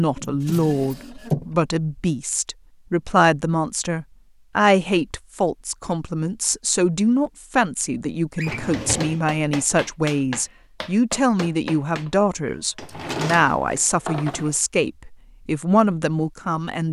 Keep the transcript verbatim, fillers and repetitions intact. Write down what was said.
"Not a lord, but a beast," replied the monster. "I hate false compliments, so do not fancy that you can coax me by any such ways. You tell me that you have daughters. Now I suffer you to escape. If one of them will come and